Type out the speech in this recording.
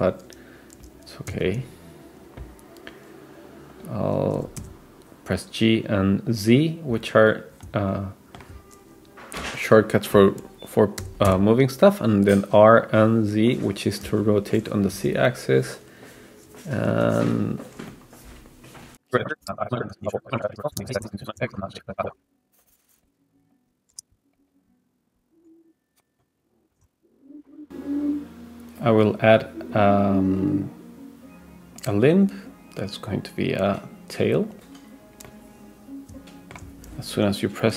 but it's okay. I'll press G and Z, which are shortcuts for moving stuff, and then R and Z, which is to rotate on the Z axis. And I will add a limb that's going to be a tail. As soon as you press